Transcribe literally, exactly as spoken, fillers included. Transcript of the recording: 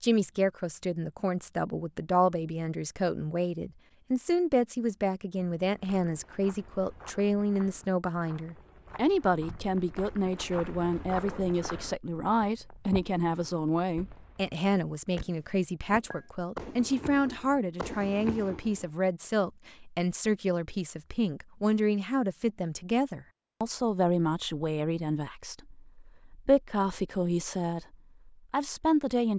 Jimmy Scarecrow stood in the corn stubble with the doll baby under his coat and waited, and soon Betsy was back again with Aunt Hannah's crazy quilt trailing in the snow behind her. Anybody can be good-natured when everything is exactly right, and he can have his own way. Aunt Hannah was making a crazy patchwork quilt, and she frowned hard at a triangular piece of red silk and circular piece of pink, wondering how to fit them together. Also very much wearied and vexed. "Big Coffee," he said, "I've spent the day in